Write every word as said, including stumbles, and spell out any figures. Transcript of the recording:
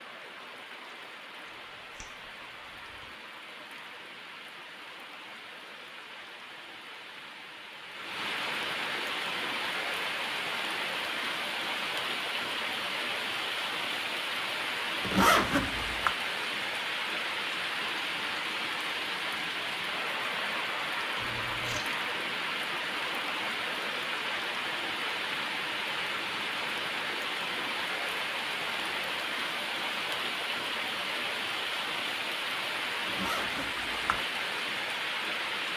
(no speech)